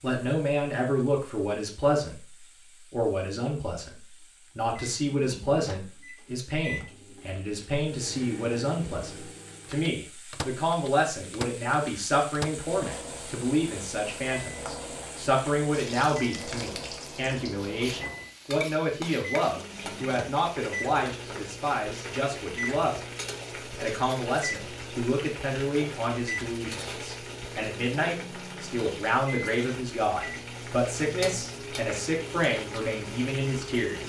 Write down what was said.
Let no man ever look for what is pleasant, or what is unpleasant. Not to see what is pleasant is pain, and it is pain to see what is unpleasant. To me, the convalescent, would it now be suffering and torment to believe in such phantoms? Suffering would it now be to me, and humiliation. What knoweth he of love, who hath not been obliged to despise just what he loved? And a convalescent, who looketh tenderly on his delusions, and at midnight stealeth round the grave of his God. But sickness and a sick frame remain even in his tears.